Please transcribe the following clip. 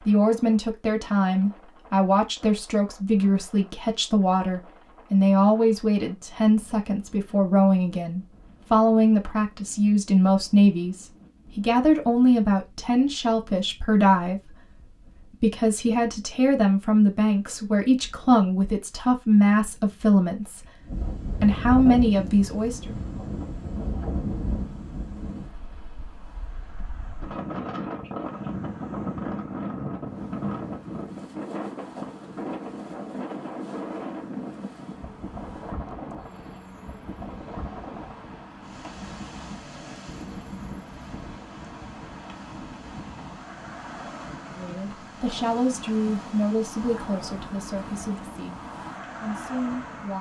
The oarsmen took their time. I watched their strokes vigorously catch the water, and they always waited 10 seconds before rowing again, following the practice used in most navies. He gathered only about 10 shellfish per dive, because he had to tear them from the banks where each clung with its tough mass of filaments. And how many of these oysters? The shallows drew noticeably closer to the surface of the sea, and soon